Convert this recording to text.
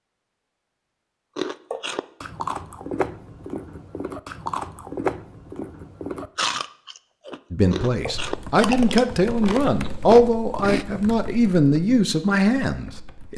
Been placed. I didn't cut tail and run, although I have not even the use of my hands.